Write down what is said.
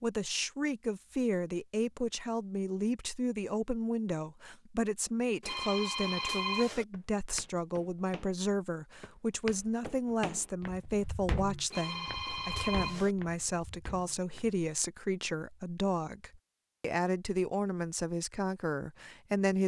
With a shriek of fear, the ape which held me leaped through the open window, but its mate closed in a terrific death struggle with my preserver, which was nothing less than my faithful watch-thing. I cannot bring myself to call so hideous a creature a dog. He added to the ornaments of his conqueror, and then his